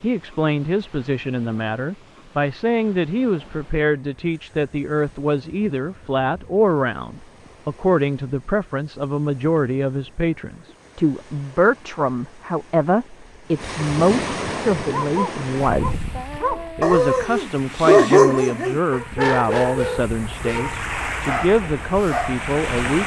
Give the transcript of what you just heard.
He explained his position in the matter by saying that he was prepared to teach that the earth was either flat or round, according to the preference of a majority of his patrons. To Bertram, however, it most certainly was. It was a custom quite generally observed throughout all the southern states to give the colored people a week